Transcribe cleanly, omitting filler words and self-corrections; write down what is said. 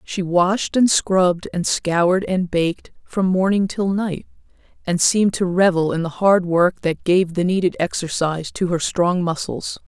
She washed and scrubbed and scoured and baked from morning till night, and seemed to revel in the hard work that gave the needed exercise to her strong muscles.